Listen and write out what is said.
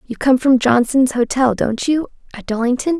You come from Johnson's Hotel, don't you? At Dollington?